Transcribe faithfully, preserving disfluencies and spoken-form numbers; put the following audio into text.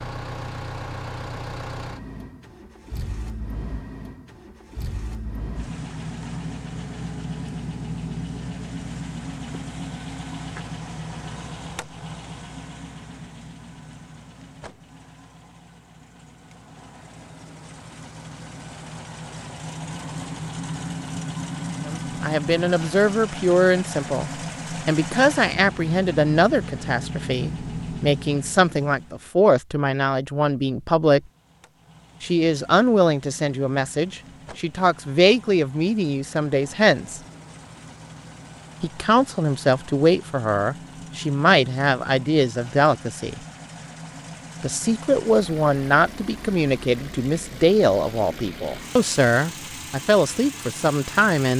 I have been an observer pure and simple, and because I apprehended another catastrophe, making something like the fourth, to my knowledge, one being public, she is unwilling to send you a message. She talks vaguely of meeting you some days hence. He counseled himself to wait for her. She might have ideas of delicacy. The secret was one not to be communicated to Miss Dale, of all people. Oh, sir, I fell asleep for some time, and